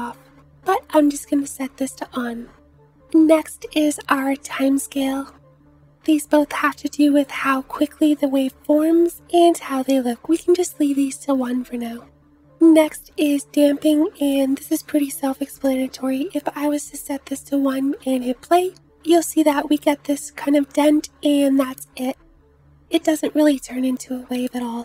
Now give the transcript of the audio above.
off, but I'm just going to set this to on. Next is our time scale. These both have to do with how quickly the wave forms and how they look. We can just leave these to 1 for now. Next is damping, and this is pretty self-explanatory. If I was to set this to 1 and hit play, you'll see that we get this kind of dent, and that's it. It doesn't really turn into a wave at all.